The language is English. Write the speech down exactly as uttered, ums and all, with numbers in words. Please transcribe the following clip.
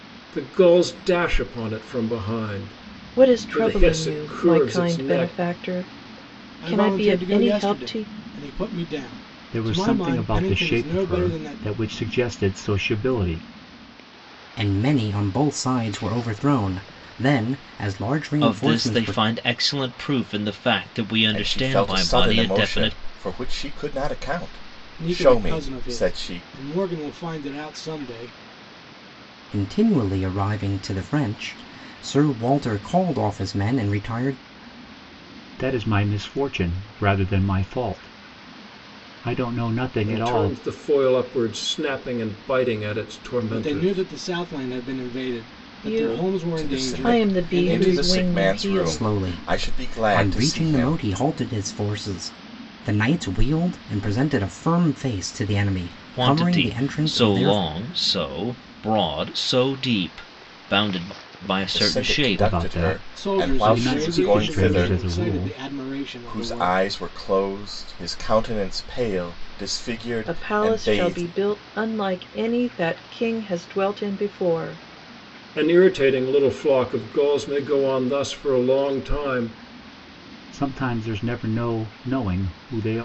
The gulls dash upon it from behind. What is troubling you, my kind benefactor? Can I be of any help to you? And he put me down. There was something about the shape of her that which suggested sociability. And many on both sides were overthrown. Then, as large reinforcements of this, they were... find excellent proof in the fact that we understand by body a definite... for which she could not account. Show me, said she. And Morgan will find it out someday. Continually arriving to the French, Sir Walter called off his men and retired. That is my misfortune, rather than my fault. I don't know nothing at all. He turned the foil upwards, snapping and biting at its tormentors. But they knew that the Southland had been invaded, that you, their homes were in danger. I am the bee whose wing will heal. Slowly, I should be glad On to reaching see the moat, he halted his forces. The knights wheeled and presented a firm face to the enemy, covering the entrance so of their... long, so broad, so deep, bounded by a certain shape about that. And while she was going thither, whose eyes were closed, his countenance pale, disfigured, a palace and shall be built unlike any that king has dwelt in before. An irritating little flock of gulls may go on thus for a long time. Sometimes there's never no knowing who they are.